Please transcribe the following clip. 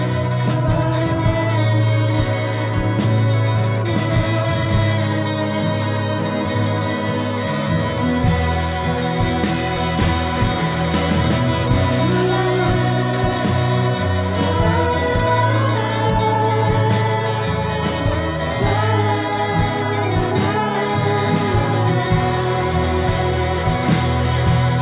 (no speech)